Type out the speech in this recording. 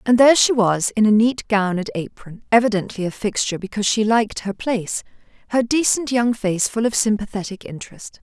And there she was, in a neat gown and apron, evidently a fixture because she liked her place, her decent young face full of sympathetic interest.